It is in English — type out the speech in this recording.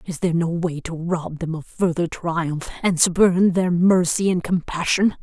Is there no way to rob them of further triumph and spurn their mercy and compassion?